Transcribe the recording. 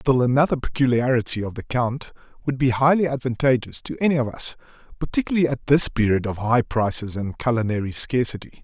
Still, another peculiarity of the count would be highly advantageous to any of us, particularly at this period of high prices and culinary scarcity.